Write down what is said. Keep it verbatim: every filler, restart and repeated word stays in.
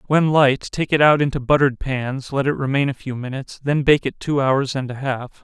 When light, take it out into buttered pans, let it remain a few minutes, then bake it two hours and a half.